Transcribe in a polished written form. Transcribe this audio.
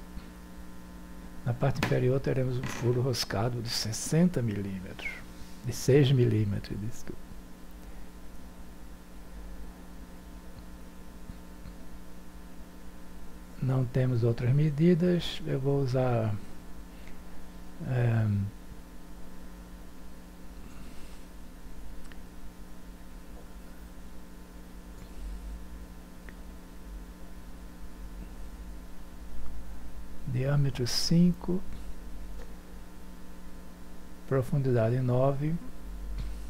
Na parte inferior teremos um furo roscado de 60 milímetros, de 6 milímetros de estudo. Não temos outras medidas, eu vou usar diâmetro 5, profundidade 9,